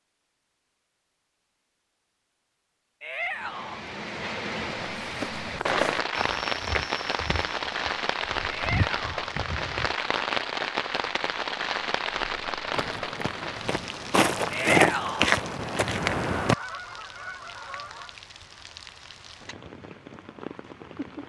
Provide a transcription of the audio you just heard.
(no speech)